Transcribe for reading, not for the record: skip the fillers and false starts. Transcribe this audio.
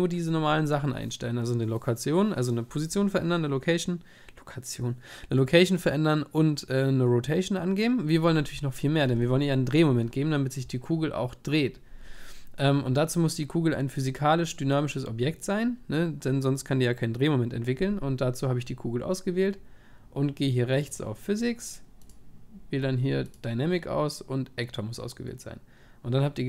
nur diese normalen Sachen einstellen, also eine Lokation, also eine Position verändern, eine Location verändern und eine Rotation angeben. Wir wollen natürlich noch viel mehr, denn wir wollen ihr einen Drehmoment geben, damit sich die Kugel auch dreht. Und dazu muss die Kugel ein physikalisch-dynamisches Objekt sein, ne? Denn sonst kann die ja keinen Drehmoment entwickeln. Und dazu habe ich die Kugel ausgewählt und gehe hier rechts auf Physics, wähle dann hier Dynamic aus und Actor muss ausgewählt sein. Und dann habt ihr